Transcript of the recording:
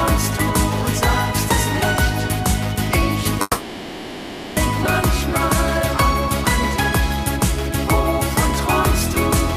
(no speech)